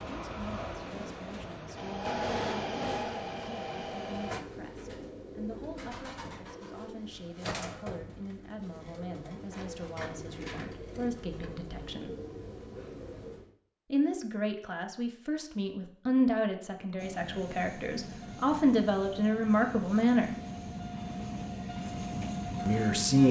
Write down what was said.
Once Grandpa's resolutions were usually clear and neatly pressed, and the whole upper class was often shaven and coloured in an admirable manner, as Mr. Wallace has remarked, for escaping detection. In this great class we first meet with undoubted secondary sexual characters, often developed in a remarkable manner. Mere seeing